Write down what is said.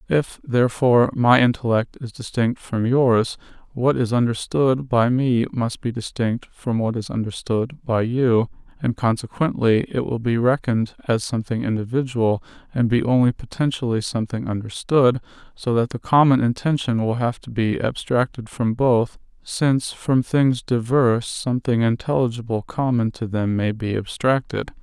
If, therefore, my intellect is distinct from yours, what is understood by me must be distinct from what is understood by you, and consequently it will be reckoned as something individual and be only potentially something understood, so that the common intention will have to be abstracted from both, since from things diverse something intelligible common to them may be abstracted.